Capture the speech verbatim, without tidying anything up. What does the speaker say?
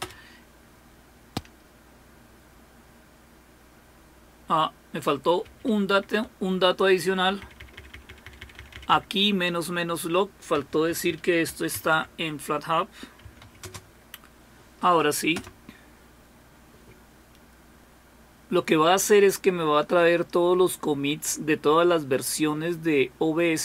Ah, me faltó un dato, un dato adicional. Aquí menos menos log, faltó decir que esto está en FlatHub. Ahora sí. Lo que va a hacer es que me va a traer todos los commits de todas las versiones de O B S